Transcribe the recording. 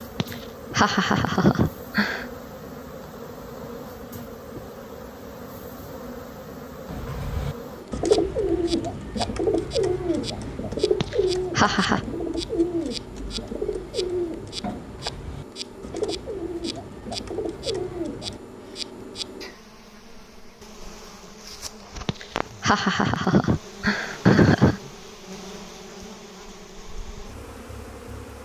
Hahaha. Hahaha. Hahaha.